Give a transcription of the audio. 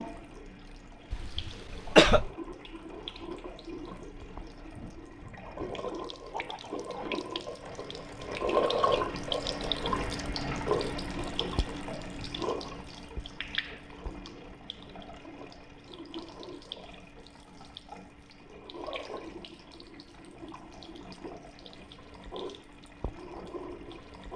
(no speech)